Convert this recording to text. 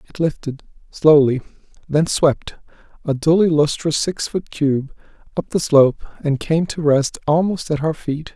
It lifted, slowly, then swept, a dully lustrous 6-foot cube, up the slope and came to rest almost at her feet.